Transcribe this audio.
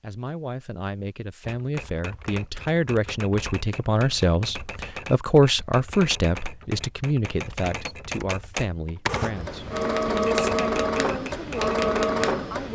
As my wife and I make it a family affair, the entire direction in which we take upon ourselves, of course, our first step is to communicate the fact to our family friends.